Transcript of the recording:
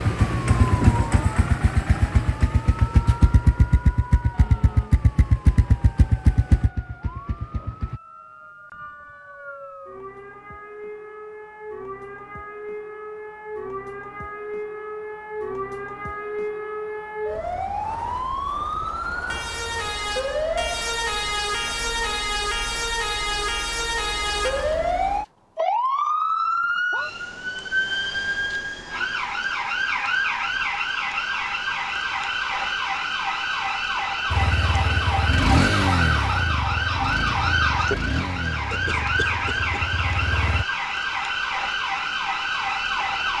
(no speech)